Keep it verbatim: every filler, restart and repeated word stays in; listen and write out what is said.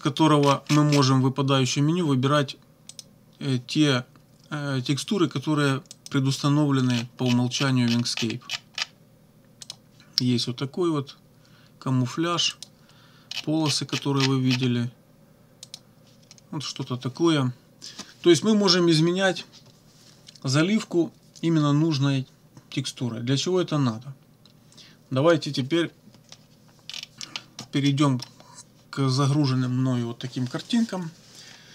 которого мы можем в выпадающем меню выбирать э, те э, текстуры, которые предустановлены по умолчанию в Inkscape. Есть вот такой вот камуфляж, полосы, которые вы видели. Вот что-то такое. То есть мы можем изменять заливку именно нужной текстурой. Для чего это надо? Давайте теперь перейдем к загруженным мною вот таким картинкам.